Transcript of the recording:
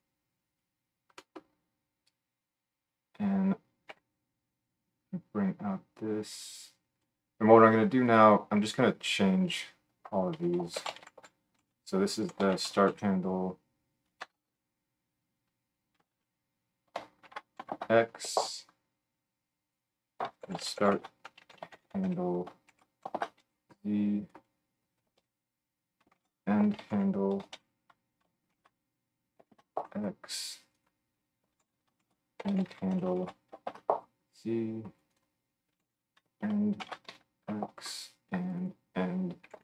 And bring out this. And what I'm going to do now, I'm just going to change all of these. So this is the start handle X, and start handle Z, end handle X, end handle Z, end X, and end